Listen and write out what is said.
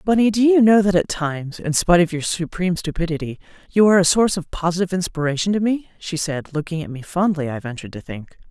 Bunny, do you know that at times, in spite of your supreme stupidity, you are a source of positive inspiration to me? She said, looking at me fondly, I ventured to think.